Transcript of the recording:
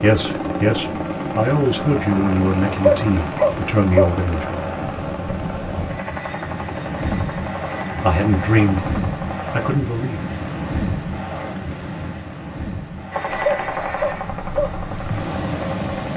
Yes, yes. I always heard you when you were making tea, returned the old angel. I hadn't dreamed. I couldn't believe it.